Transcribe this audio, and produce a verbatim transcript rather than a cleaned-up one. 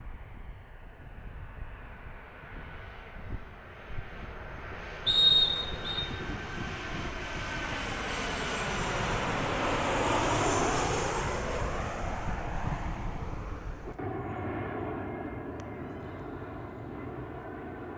(no speech)